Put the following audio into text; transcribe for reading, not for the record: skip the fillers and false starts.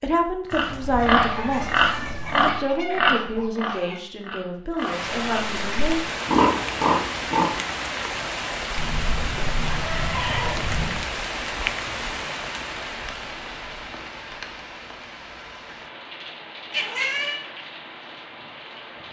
It happened that the desire took the message, and observing that Digby was engaged in a game of billiards and likely to remain